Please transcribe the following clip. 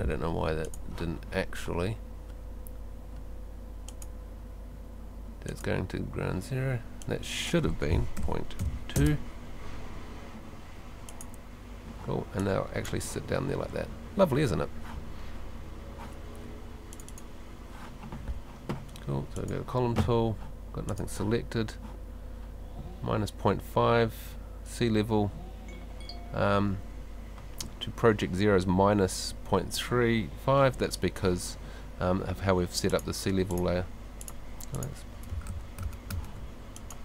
I don't know why that didn't actually. That's going to ground zero. That should have been 0.2. Cool, and now actually sit down there like that. Lovely, isn't it? Cool, so go to column tool, got nothing selected. Minus 0.5, sea level. To project 0 is minus 0.35, that's because of how we've set up the sea level layer. So that's